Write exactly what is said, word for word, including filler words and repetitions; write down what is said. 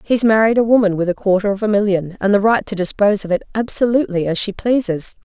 He's married a woman with a quarter of a million and the right to dispose of it absolutely as she pleases.